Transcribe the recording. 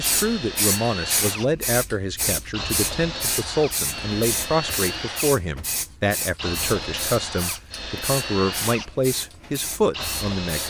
It's true that Romanus was led after his capture to the tent of the Sultan and laid prostrate before him, that after the Turkish custom, the conqueror might place his foot on the neck